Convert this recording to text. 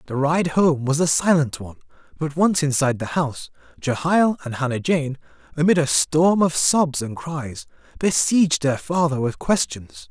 The ride home was a silent one, but once inside the house, Jehiel and Hannah Jane, amid a storm of sobs and cries, besieged their father with questions.